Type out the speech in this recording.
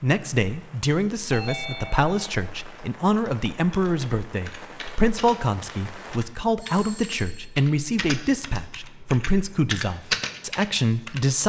Next day, during the service at the palace church in honor of the emperor's birthday, Prince Volkonsky was called out of the church and received a dispatch from Prince Kutuzov. This action decided